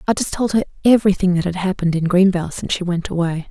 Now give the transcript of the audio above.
I just told her everything that had happened in Greenbelt since she went away.